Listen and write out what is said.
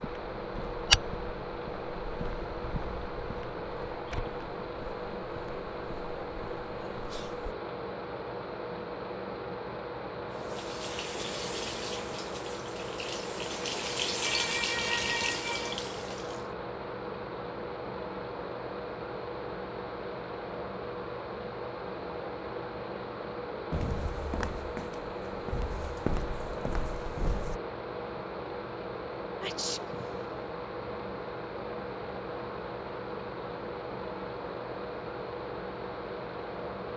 (no speech)